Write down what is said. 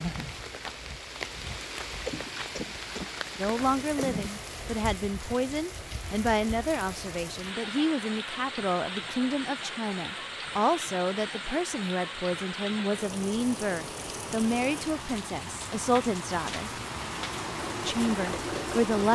No longer living, but had been poisoned, and by another observation that he was in the capital of the Kingdom of China. Also that the person who had poisoned him was of mean birth, though married to a princess, a sultan's daughter. Chamber, where the light